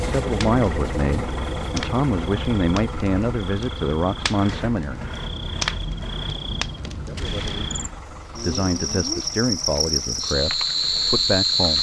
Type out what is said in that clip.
Several miles was made, and Tom was wishing they might pay another visit to the Roxmond Seminary. Designed to test the steering qualities of the craft, put back home.